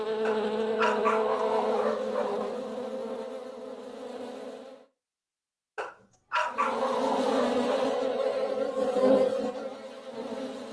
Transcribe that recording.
(no speech)